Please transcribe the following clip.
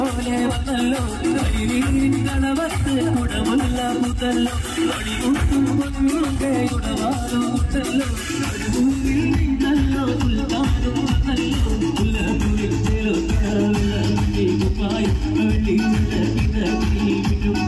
(no speech)